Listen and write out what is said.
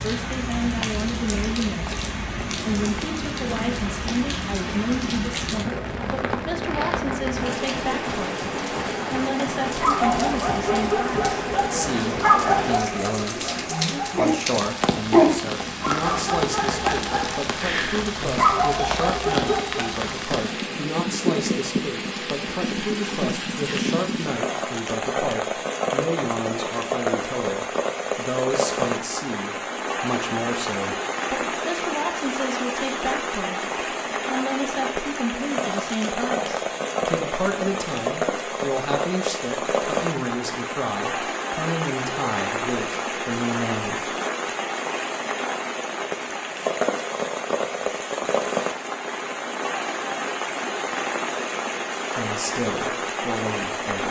First day band I wanted to know the most. And when he took a wife and splendid, I was known to be the smart. Mr. Watson says he'll take back part, and let us have Pip and Thomas the same class. See, the king of the elements. One sharp and necessary. Do not slice this cake, but cut through the crust with a sharp knife. Please write the part. Do not slice this cake, but cut through the crust with a sharp knife. Please write the part. No yawns are wholly told. Those might see, much more so. Mr. Watson says he'll take back part, and let us have Pip and Pooh for the same class. Take a part at a time. Roll half an inch thick, cut in rings and fry. Cunning and tide, wait for no man. And still rolling 30.